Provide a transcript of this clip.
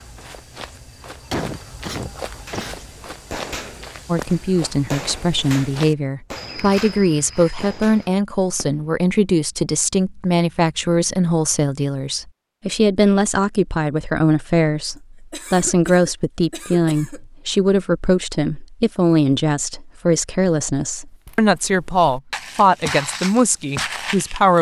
or confused in her expression and behavior. By degrees, both Hepburn and Coulson were introduced to distinct manufacturers and wholesale dealers. If she had been less occupied with her own affairs, less engrossed with deep feeling, she would have reproached him, if only in jest, for his carelessness. Nutsier Paul fought against the Muskie, whose power